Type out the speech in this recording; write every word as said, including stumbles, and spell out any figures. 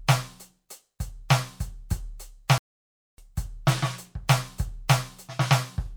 (no speech)